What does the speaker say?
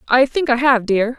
I think I have, dear.